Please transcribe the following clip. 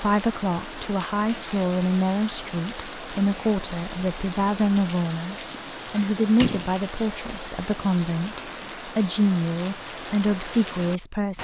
5 o'clock to a high floor in a narrow street in the quarter of the Piazza Navona, and was admitted by the portress of the convent, a genial and obsequious person.